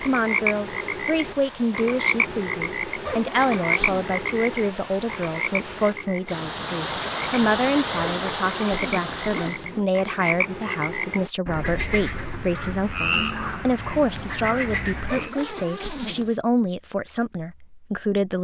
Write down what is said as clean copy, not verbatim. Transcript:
Come on, girls. Grace Waite can do as she pleases." And Eleanor, followed by 2 or 3 of the older girls, went scornfully down the street. Her mother and father were talking of the black servants whom they had hired with the house of Mr. Robert Waite, Grace's uncle. "And of course Estralla would be perfectly safe if she was only at Fort Sumter," concluded the